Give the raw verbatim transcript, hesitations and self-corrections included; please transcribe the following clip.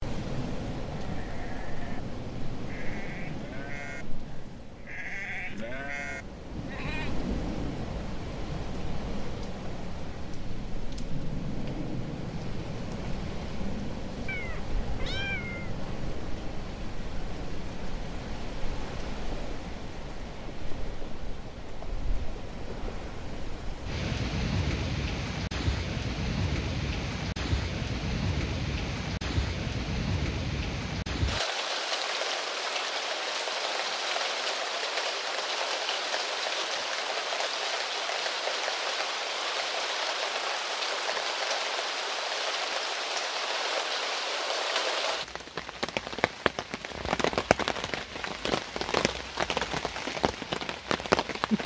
(no speech)